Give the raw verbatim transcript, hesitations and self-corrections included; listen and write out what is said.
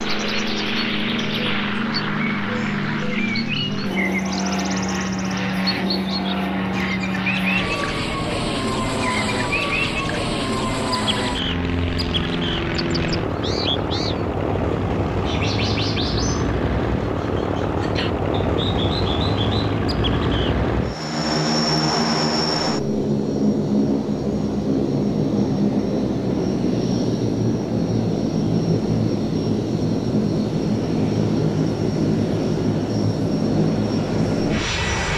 (no speech)